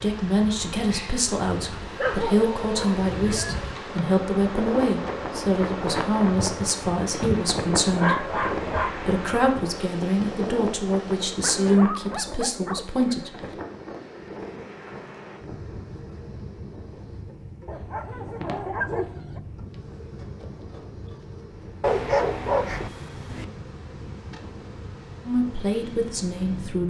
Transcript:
Jack managed to get his pistol out, but Hale caught him by the wrist and held the weapon away, so that it was harmless as far as he was concerned. But a crowd was gathering at the door toward which the saloon keeper's pistol was pointed. Homer played with his name through